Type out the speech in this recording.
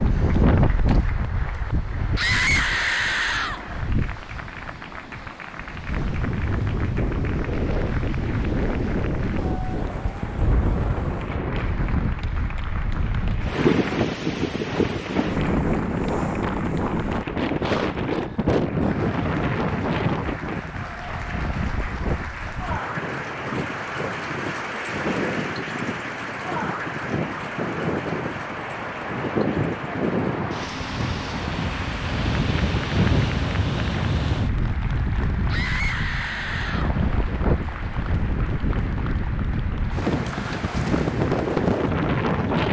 (no speech)